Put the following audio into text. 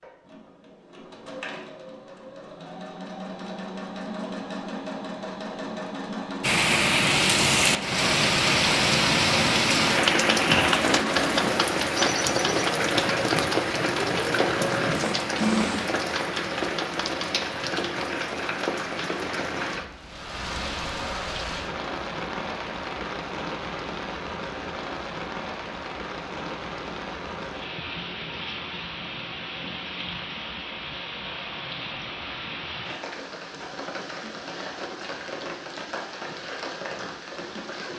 (no speech)